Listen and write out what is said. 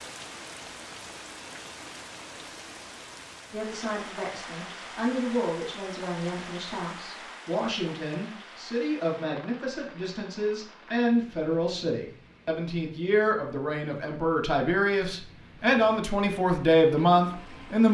The other side of Bexton, under the wall which runs around the unfinished house. Washington, city of magnificent distances and federal city. 17th year of the reign of Emperor Tiberius, and on the 24th day of the month,